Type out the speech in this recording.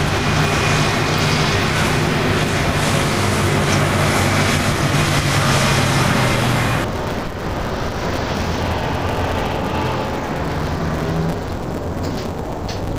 (no speech)